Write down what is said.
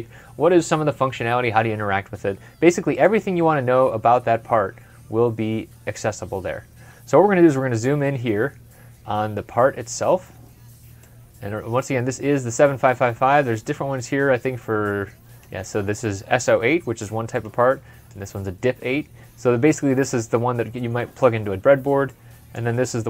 what is some of the functionality, how do you interact with it. Basically everything you want to know about that part will be accessible there. So what we're going to do is we're going to zoom in here on the part itself. And once again, this is the 7555. There's different ones here, I think, for, yeah, so this is SO8, which is one type of part, and this one's a DIP8. So basically this is the one that you might plug into a breadboard, and then this is the